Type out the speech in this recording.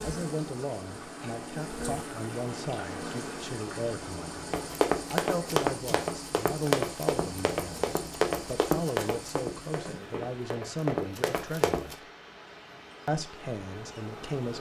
As I went along, my cat caught on one side due to chilly air coming. I felt that I was not only following the air, but following it so closely that I was in some danger of treading on it. I clasped hands and it came as